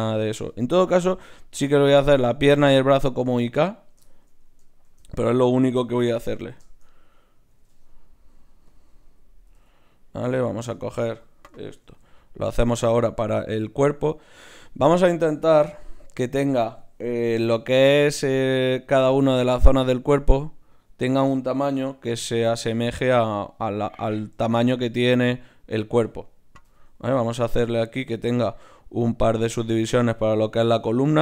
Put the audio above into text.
nada de eso. En todo caso, sí que le voy a hacer la pierna y el brazo como IK, pero es lo único que voy a hacerle. Vale, vamos a coger esto. Lo hacemos ahora para el cuerpo. Vamos a intentar que tenga lo que es cada una de las zonas del cuerpo, tenga un tamaño que se asemeje al tamaño que tiene el cuerpo. Vale, vamos a hacerle aquí que tenga un par de subdivisiones para lo que es la columna.